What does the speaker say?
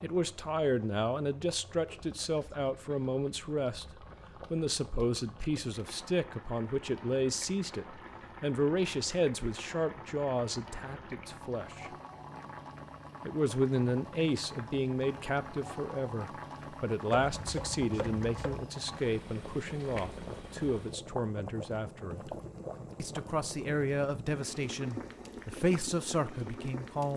It was tired now, and had just stretched itself out for a moment's rest, when the supposed pieces of stick upon which it lay seized it, and voracious heads with sharp jaws attacked its flesh. It was within an ace of being made captive forever, but at last succeeded in making its escape and pushing off with 2 of its tormentors after it. East across the area of devastation, the face of Sarka became calm